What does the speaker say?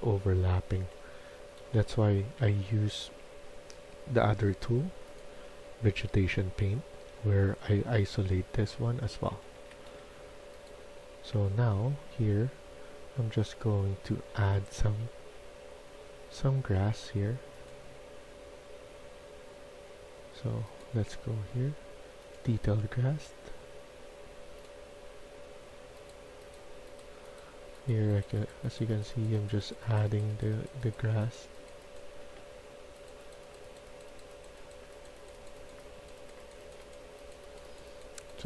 overlapping. That's why I use the other tool, vegetation paint, where I isolate this one as well. So now here I'm just going to add some grass here. So let's go here, detailed grass. Here, as you can see, I'm just adding the grass.